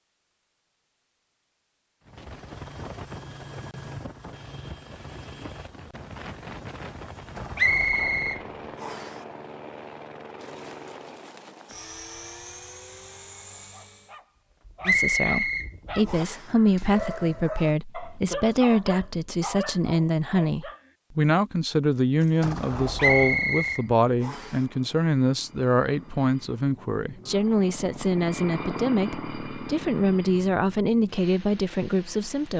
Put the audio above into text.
Necessary. Apis, homeopathically prepared, is better adapted to such an end than honey. We now consider the union of the soul with the body, and concerning this there are 8 points of inquiry. Generally sets in as an epidemic, different remedies are often indicated by different groups of symptoms.